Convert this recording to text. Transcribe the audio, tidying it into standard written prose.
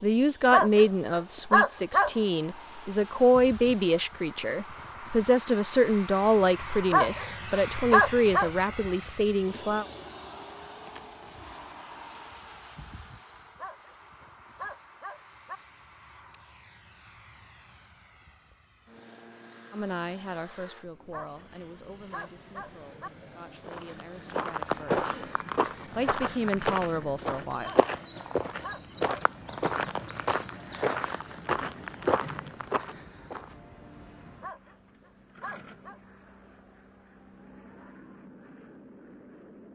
The Yozgat maiden of Sweet 16 is a coy, babyish creature, possessed of a certain doll-like prettiness, but at 23 is a rapidly fading flower. Mom and I had our first real quarrel, and it was over my dismissal of the Scotch lady of aristocratic birth. Life became intolerable for a while.